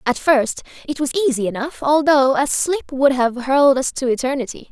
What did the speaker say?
At first, it was easy enough, although a slip would have hurled us to eternity.